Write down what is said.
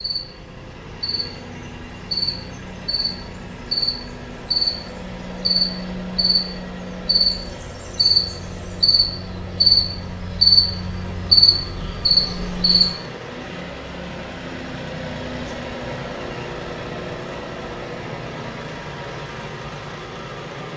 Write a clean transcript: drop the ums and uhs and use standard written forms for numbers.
(no speech)